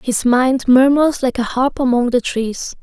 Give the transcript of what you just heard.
His mind murmurs like a harp among the trees.